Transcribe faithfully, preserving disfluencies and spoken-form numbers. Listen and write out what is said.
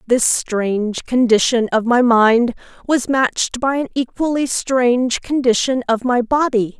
This strange condition of my mind was matched by an equally strange condition of my body.